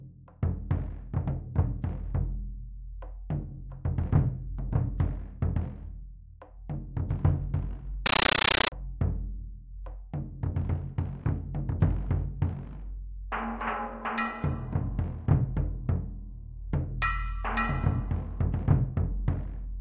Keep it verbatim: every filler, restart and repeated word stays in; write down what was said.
(no speech)